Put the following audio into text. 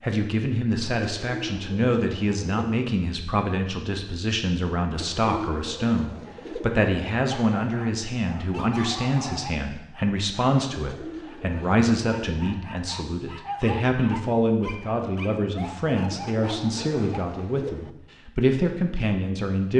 Have you given him the satisfaction to know that he is not making his providential dispositions around a stock or a stone, but that he has one under his hand who understands his hand and responds to it, and rises up to meet and salute it? If they happen to fall in with godly lovers and friends, they are sincerely godly with them. But if their companions are indifferent